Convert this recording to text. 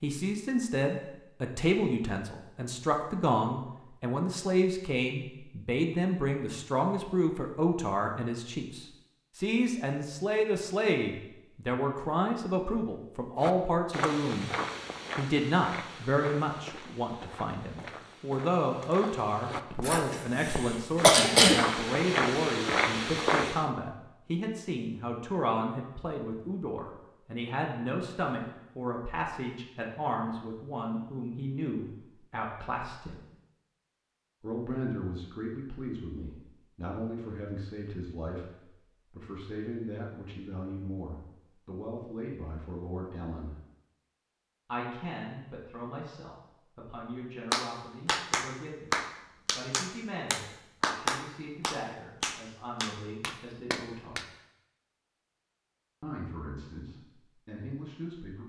He seized instead a table utensil and struck the gong, and when the slaves came, bade them bring the strongest brew for O-Tar and his chiefs. "Seize and slay the slave!" There were cries of approval from all parts of the room. He did not very much want to find him, for though O-Tar was an excellent swordsman and a brave warrior in physical combat, he had seen how Turan had played with Udor, and he had no stomach for a passage at arms with one whom he knew outclassed him. Earl Brandir was greatly pleased with me, not only for having saved his life, but for saving that which he valued more, the wealth laid by for Lord Ellen. I can but throw myself upon your generosity to forgive me, but if you demand it, I shall receive the dagger as honorably as did O-Tar. Mine, for instance, an English newspaper